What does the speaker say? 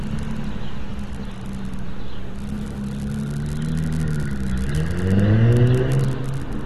(no speech)